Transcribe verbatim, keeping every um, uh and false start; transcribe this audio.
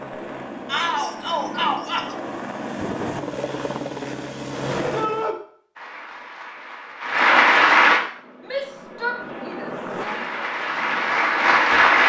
Ow! Ow! Ow! Ow! Mister Peterson!